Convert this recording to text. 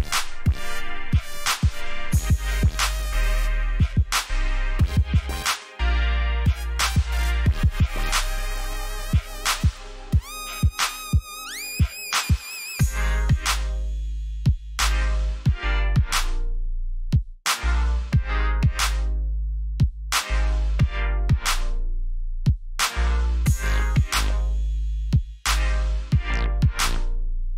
(no speech)